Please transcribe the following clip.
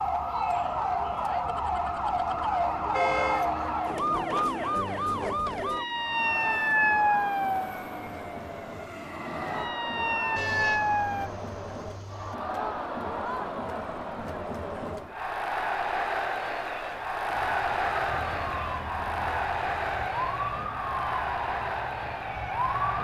(no speech)